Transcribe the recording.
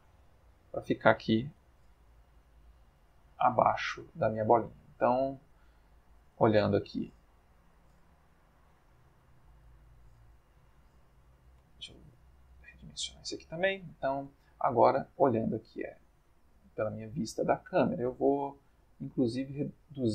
para ficar aqui abaixo da minha bolinha. Então, olhando aqui, deixa eu redimensionar isso aqui também. Então, agora, olhando aqui pela minha vista da câmera, eu vou, inclusive, reduzir